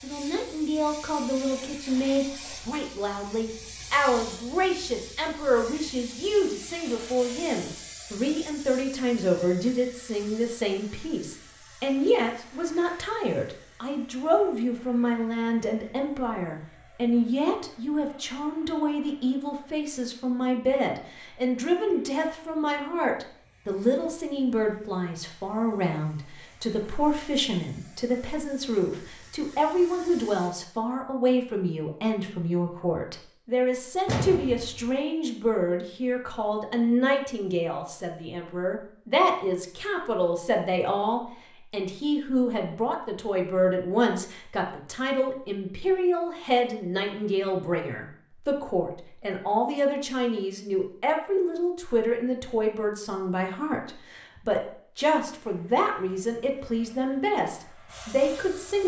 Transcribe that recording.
The nightingale called the little kitchen maid quite loudly. "Our gracious Emperor wishes you to sing before him." 33 times over Judith sang the same piece, and yet was not tired. "I drove you from my land and empire, and yet you have charmed away the evil faces from my bed, and driven death from my heart." The little singing bird flies far around, to the poor fisherman, to the peasant's roof, to everyone who dwells far away from you and from your court. "There is said to be a strange bird here called a nightingale," said the emperor. "That is capital," said they all. And he who had brought the toy bird at once got the title Imperial Head Nightingale Bringer. The court and all the other Chinese knew every little twitter in the toy bird song by heart, but just for that reason it pleased them best. They could sing